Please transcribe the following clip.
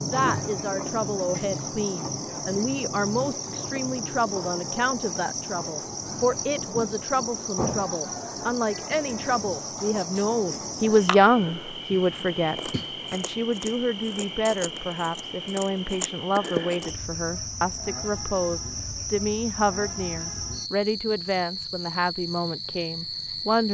That is our trouble, O head queen, and we are most extremely troubled on account of that trouble, for it was a troublesome trouble, unlike any trouble we have known. He was young, he would forget, and she would do her duty better, perhaps, if no impatient lover waited for her. Elastic repose, Demi hovered near, ready to advance when the happy moment came, wondering